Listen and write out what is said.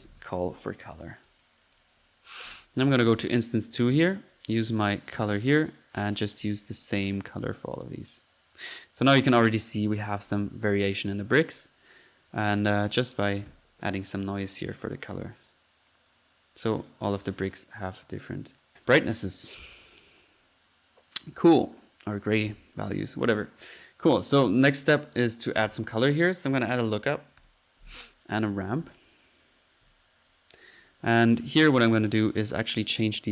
call for color. And I'm going to go to instance 2 here, use my color here, and just use the same color for all of these. So now you can already see we have some variation in the bricks, and just by adding some noise here for the color. So all of the bricks have different brightnesses. Cool, or gray values, whatever. Cool, so next step is to add some color here. So I'm going to add a lookup and a ramp. And here what I'm going to do is actually change the